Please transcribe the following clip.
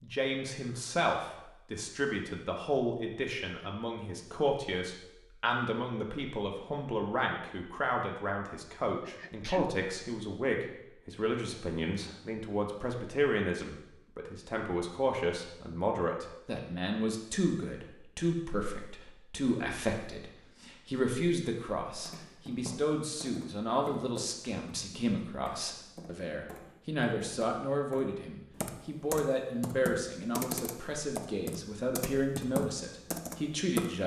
James himself distributed the whole edition among his courtiers and among the people of humbler rank who crowded round his coach. In politics, he was a Whig. His religious opinions leaned towards Presbyterianism, but his temper was cautious and moderate. That man was too good, too perfect, too affected. He refused the cross. He bestowed sous on all the little scamps he came across. He neither sought nor avoided him. He bore that embarrassing and almost oppressive gaze without appearing to notice it. He treated